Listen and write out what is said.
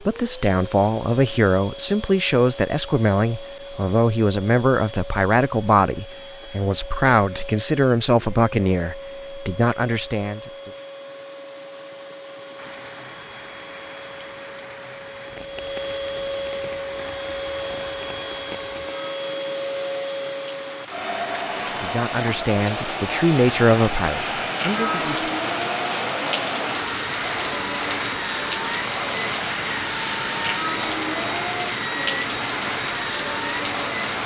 But this downfall of a hero simply shows that Esquemeling, although he was a member of the piratical body and was proud to consider himself a buccaneer, did not understand the true nature of a pirate.